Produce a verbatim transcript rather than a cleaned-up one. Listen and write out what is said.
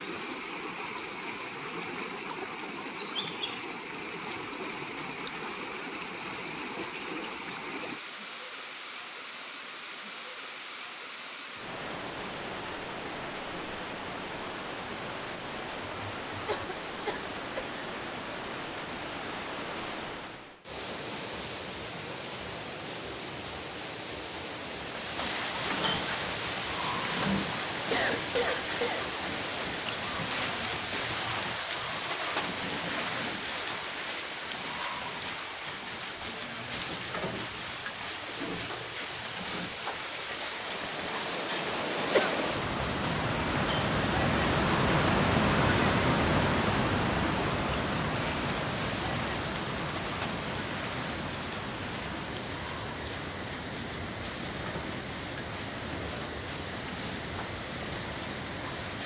(no speech)